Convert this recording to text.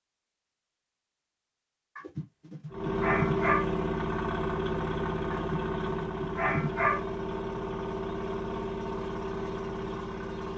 (no speech)